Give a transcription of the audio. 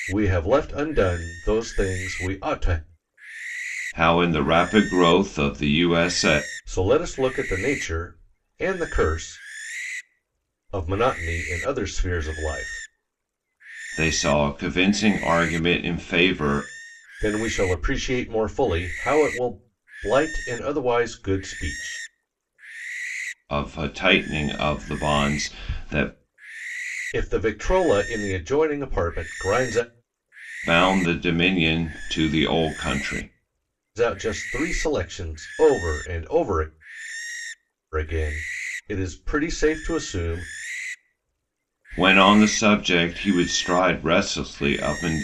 We have left undone those things we ought to. How in the rapid growth of the USA. So let us look at the nature and the curse of monotony in other spheres of life. They saw a convincing argument in favor. Then we shall appreciate more fully how it will blight an otherwise good speech. Of a tightening of the bonds that, if the Victrola in the adjoining apartment grinds up, bound the dominion to the old country. Out just 3 selections over and over again, it is pretty safe to assume. When on the subject, he would stride restlessly up and